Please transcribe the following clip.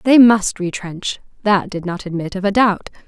They must retrench. That did not admit of a doubt.